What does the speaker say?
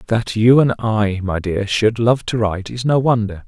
That you and I, my dear, should love to write is no wonder.